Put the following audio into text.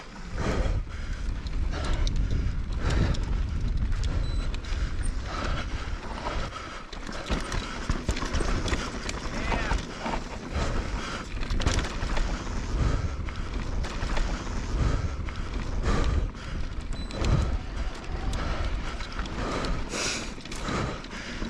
(no speech)